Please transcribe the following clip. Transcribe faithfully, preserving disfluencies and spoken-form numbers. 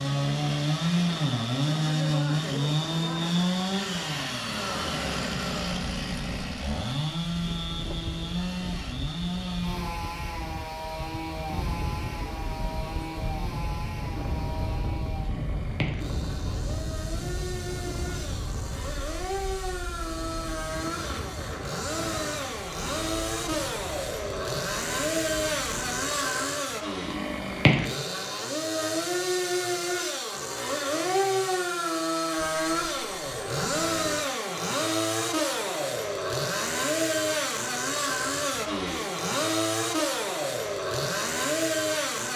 (no speech)